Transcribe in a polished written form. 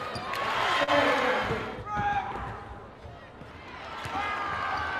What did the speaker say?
(no speech)